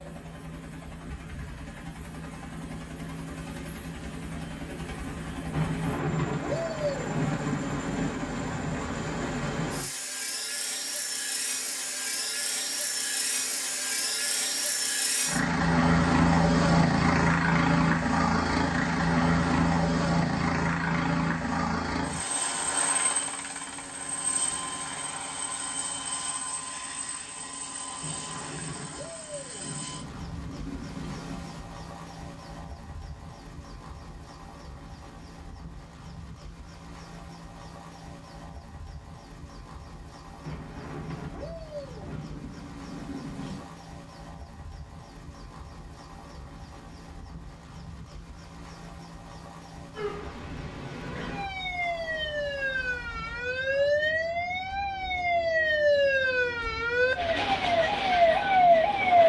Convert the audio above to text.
(no speech)